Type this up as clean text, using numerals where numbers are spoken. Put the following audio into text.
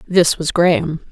This was Graham.